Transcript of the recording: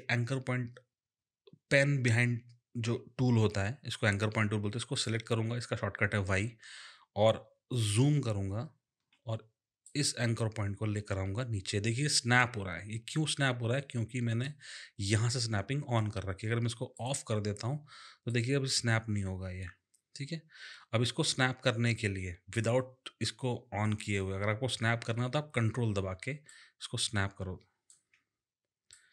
Anchor point pen behind जो tool होता है, इसको एंकर पॉइंट टूल बोलते हैं, इसको सिलेक्ट करूँगा, इसका शॉर्टकट है Y, और जूम करूँगा और इस एंकर पॉइंट को लेकर आऊँगा नीचे। देखिए स्नैप हो रहा है। ये क्यों स्नैप हो रहा है? क्योंकि मैंने यहाँ से स्नैपिंग ऑन कर रखी है। अगर मैं इसको ऑफ कर देता हूँ तो देखिए अब स्नैप नहीं होगा ये, ठीक है। अब इसको स्नैप करने के लिए विदाउट इसको ऑन किए हुए, अगर आपको स्नैप करना हो तो आप कंट्रोल दबा के इसको स्नैप करो।